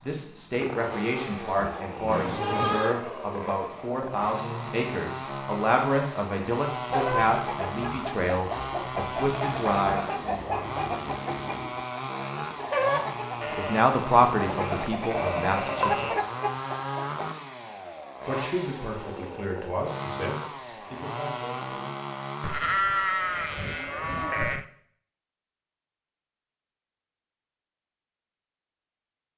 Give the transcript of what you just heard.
This state recreation park and forest reserve of about 4,000 acres, a labyrinth of idyllic footpaths and leafy trails, of twisted drives, is now the property of the people of Massachusetts. What should be perfectly clear to us is that people